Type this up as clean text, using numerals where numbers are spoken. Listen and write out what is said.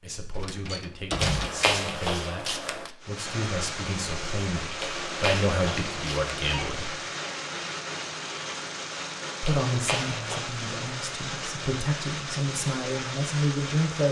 I suppose you would like to take that and play that. Excuse my speaking so plainly, but I know how addicted you are to gambling. But all I'm saying is that to protect you from the smile, let's move and drink